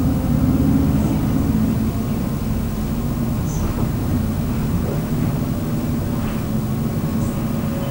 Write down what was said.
(no speech)